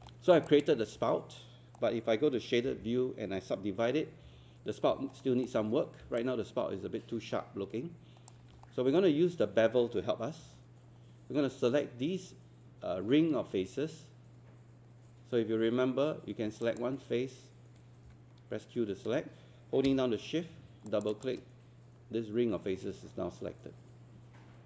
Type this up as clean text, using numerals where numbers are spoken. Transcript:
So I've created the spout, but if I go to shaded view and I subdivide it, the spout still needs some work. Right now the spout is a bit too sharp looking. So we're going to use the bevel to help us. We're going to select these ring of faces. So if you remember, you can select one face, press Q to select, holding down the shift, double click, this ring of faces is now selected.